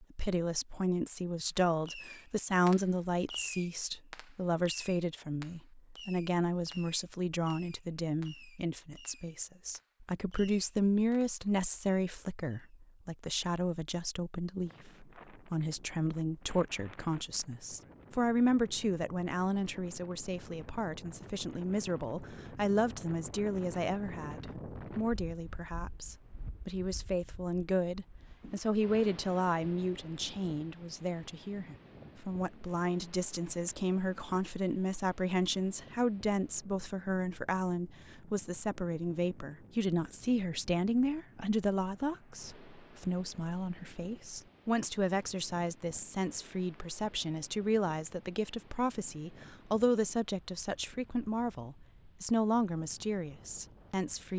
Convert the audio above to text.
The pitiless poignancy was dulled. The sounds and the lights ceased. The lovers faded from me, and again I was mercifully drawn into the dim, infinite spaces. I could produce the merest necessary flicker, like the shadow of a just-opened leaf, on his trembling, tortured consciousness. For I remember, too, that when Alan and Teresa were safely apart and sufficiently miserable, I loved them as dearly as I ever had. More dearly, perhaps. But he was faithful and good, and so he waited till I, mute and chained, was there to hear him. From what blind distances came her confident misapprehensions. How dense, both for her and for Alan, was the separating vapor. You did not see her standing there, under the lilacs, with no smile on her face? Once to have exercised this sense-freed perception is to realize that the gift of prophecy, although the subject of such frequent marvel, is no longer mysterious. Sense-freed